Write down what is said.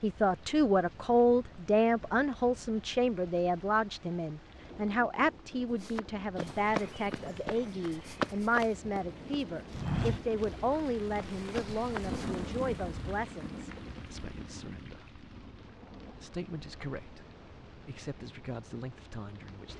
He thought, too, what a cold, damp, unwholesome chamber they had lodged him in, and how apt he would be to have a bad attack of ague and miasmatic fever, if they would only let him live long enough to enjoy those blessings. This man is surrender. The statement is correct, except as regards the length of time during which